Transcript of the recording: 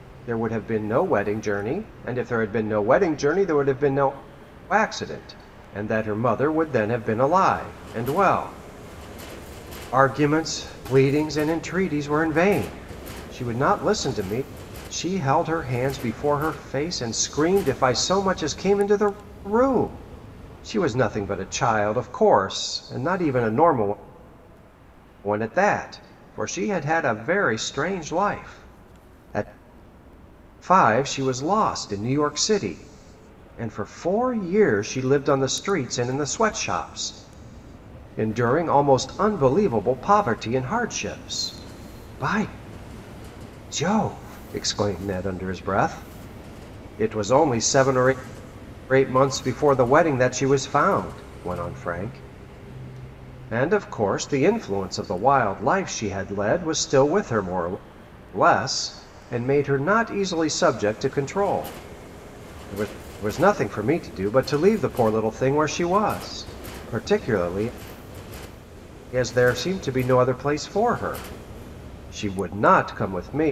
there would have been no wedding journey, and if there had been no wedding journey, there would have been no accident, and that her mother would then have been alive and well. Arguments, pleadings, and entreaties were in vain. She would not listen to me. She held her hands before her face and screamed if I so much as came into the room. She was nothing but a child, of course, and not even a normal one at that, for she had had a very strange life. At 5, she was lost in New York City, and for 4 years she lived on the streets and in the sweatshops, enduring almost unbelievable poverty and hardships. "By Jove!" exclaimed Ned under his breath. "It was only 7 or 8 months before the wedding that she was found," went on Frank. "And of course the influence of the wild life she had led was still with her more or less, and made her not easily subject to control. There was nothing for me to do but to leave the poor little thing where she was, particularly as there seemed to be no other place for her. She would not come with me,